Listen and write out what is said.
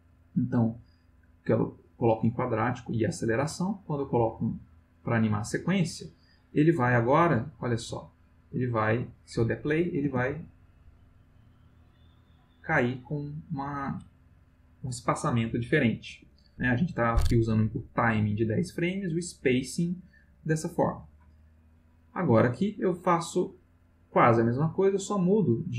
Então, eu coloco em quadrático e aceleração. Quando eu coloco para animar a sequência, ele vai agora, olha só, ele vai, se eu der play, ele vai cair com um espaçamento diferente. Né? A gente está aqui usando o timing de 10 frames, o spacing dessa forma. Agora aqui eu faço quase a mesma coisa, eu só mudo